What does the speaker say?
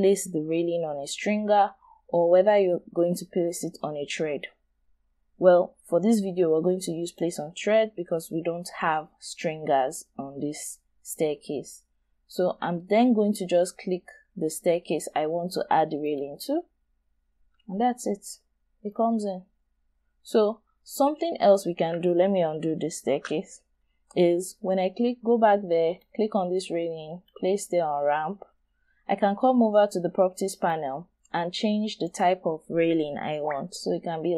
place the railing on a stringer or whether you're going to place it on a thread. Well, for this video, we're going to use place on thread because we don't have stringers on this staircase. So I'm then going to just click the staircase I want to add the railing to, and that's it. It comes in. So something else we can do, let me undo this staircase, is when I go back there, click on this railing, place there on ramp, I can come over to the properties panel and change the type of railing I want. So it can be